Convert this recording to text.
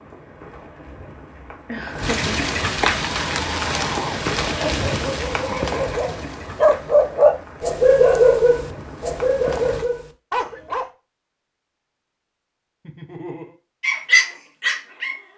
(no speech)